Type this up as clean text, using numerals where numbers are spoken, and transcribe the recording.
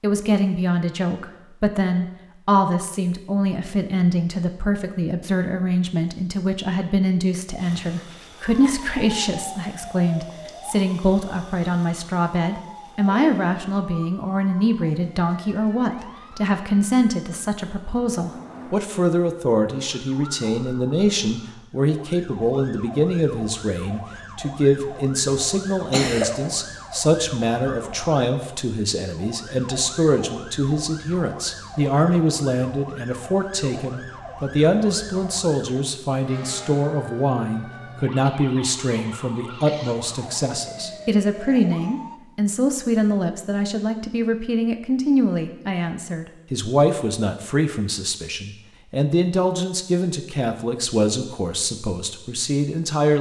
It was getting beyond a joke, but then all this seemed only a fit ending to the perfectly absurd arrangement into which I had been induced to enter. "Goodness gracious," I exclaimed, sitting bolt upright on my straw bed. "Am I a rational being or an inebriated donkey or what, to have consented to such a proposal?" What further authority should he retain in the nation were he capable in the beginning of his reign to give in so signal an instance such manner of triumph to his enemies and discouragement to his adherents? The army was landed and a fort taken, but the undisciplined soldiers, finding store of wine, could not be restrained from the utmost excesses. "It is a pretty name, and so sweet on the lips that I should like to be repeating it continually," I answered. His wife was not free from suspicion, and the indulgence given to Catholics was, of course, supposed to proceed entirely